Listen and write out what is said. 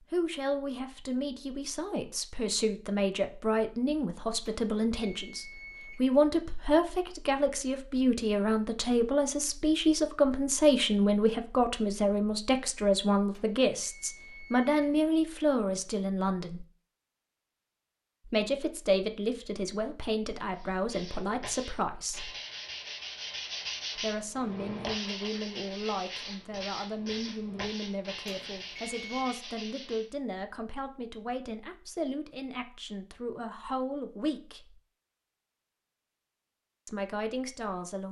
"Who shall we have to meet you besides?" pursued the Major, brightening with hospitable intentions. "We want a perfect galaxy of beauty around the table as a species of compensation when we have got Miserrimus Dexter as one of the guests. Madame Mirlifleur is still in London." Major Fitzdavid lifted his well-painted eyebrows in polite surprise. "There are some men whom the women all like, and there are other men whom the women never care for. As it was, the little dinner compelled me to wait in absolute inaction through a whole week. My guiding stars along